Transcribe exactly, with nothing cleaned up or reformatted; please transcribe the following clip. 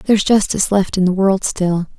There's justice left in the world still.